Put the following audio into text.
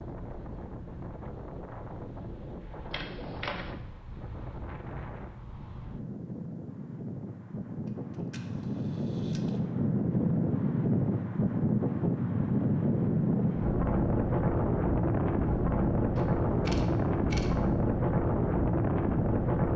(no speech)